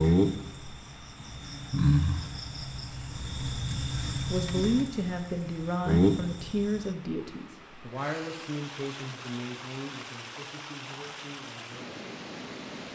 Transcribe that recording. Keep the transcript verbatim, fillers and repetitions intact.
was believed to have been derived from the tears of deities. Wireless communications have been maintained with an efficiency hitherto unobserved.